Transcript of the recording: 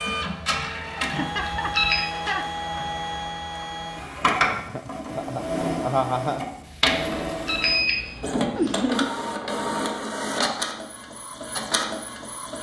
(no speech)